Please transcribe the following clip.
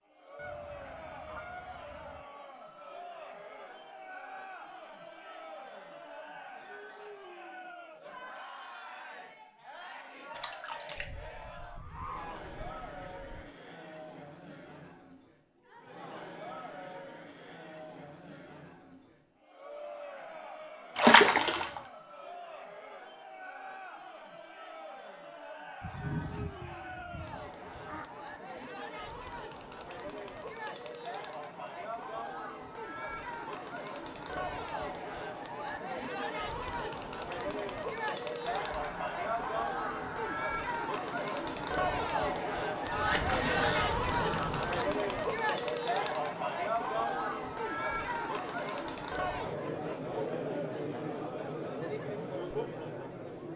(no speech)